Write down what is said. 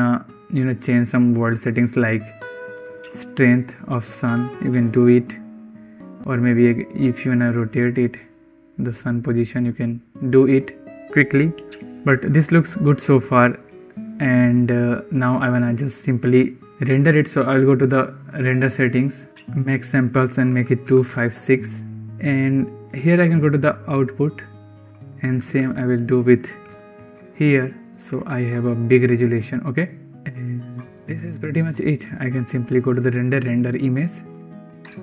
change some world settings like strength of sun. You can do it, or maybe if you wanna rotate it, the sun position, you can do it quickly. But this looks good so far, and now I wanna just simply render it. So I'll go to the render settings, make samples and make it 256, and here I can go to the output, and same I will do with here. So I have a big resolution. Okay, and this is pretty much it. I can simply go to the render image,